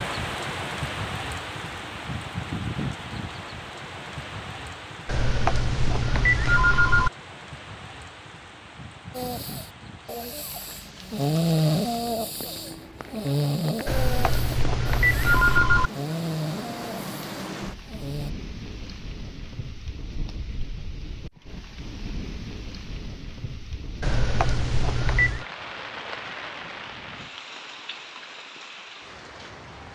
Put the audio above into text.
(no speech)